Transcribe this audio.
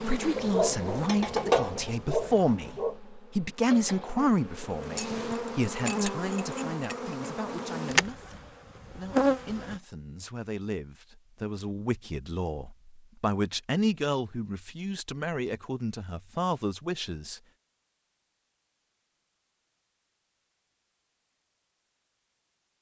Frederick Larsen arrived at the Glantier before me. He began his inquiry before me. He has had time to find out things about which I know nothing. Now, in Athens, where they lived, there was a wicked law, by which any girl who refused to marry according to her father's wishes